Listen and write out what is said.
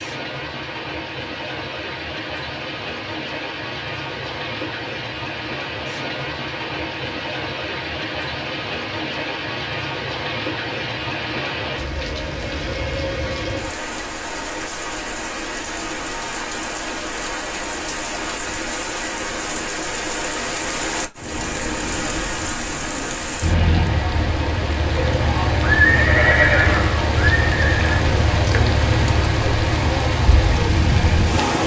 (no speech)